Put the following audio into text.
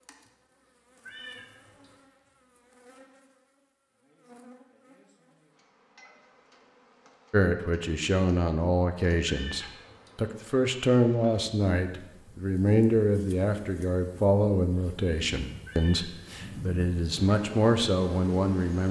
Spirit, which is shown on all occasions. Took the first turn last night. The remainder of the afterguard follow in rotation, but it is much more so when one remembers